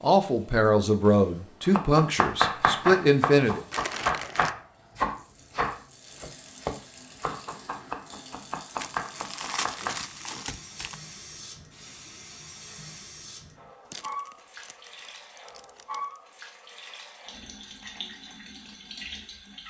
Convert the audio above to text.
Awful perils of road. 2 punctures. Split infinitive.